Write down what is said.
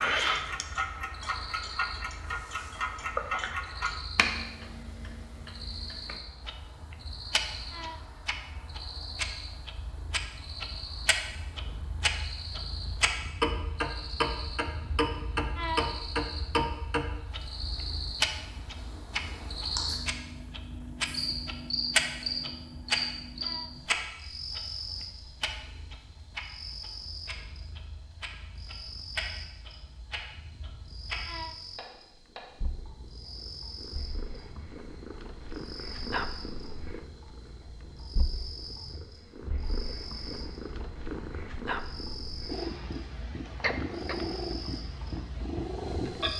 (no speech)